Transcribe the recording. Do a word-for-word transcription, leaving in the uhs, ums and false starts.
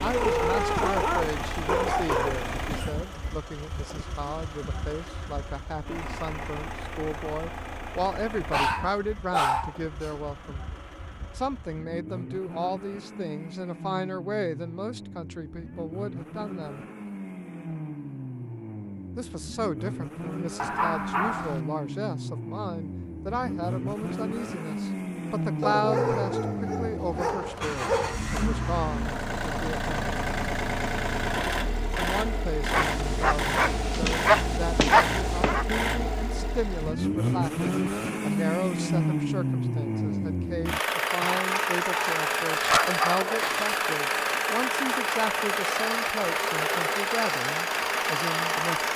I was Master afraid she wouldn't be here, he said, looking at Missus Todd with a face like a happy, sunburnt schoolboy, while everybody crowded round to give their welcome. Something made them do all these things in a finer way than most country people would have done them. This was so different from Missus Todd's usual largesse of mind that I had a moment's uneasiness, but the cloud passed quickly over her spirit and was gone as we attended. In one place, Missus Todd showed that opportunity and stimulus for laughing, a narrow set of circumstances had caged a fine, able character and held it captive. One sees exactly the same place in a country gathering as in the most